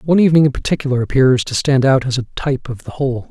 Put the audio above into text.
One evening in particular appears to stand out as a type of the whole.